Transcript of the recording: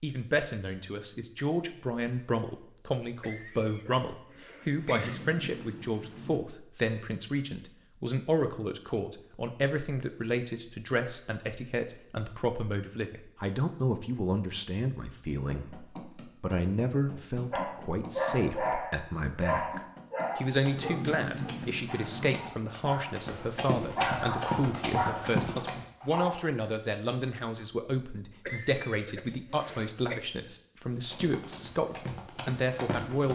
Even better known to us is George Brian Brummell, commonly called Beau Brummell, who, by his friendship with George IV, then Prince Regent, was an oracle at court on everything that related to dress and etiquette and the proper mode of living. I don't know if you will understand my feeling, but I never felt quite safe at my back. He was only too glad if she could escape from the harshness of her father and the cruelty of her first husband. One after another, their London houses were opened and decorated with the utmost lavishness, from the Stuarts of Scotland, and therefore had royal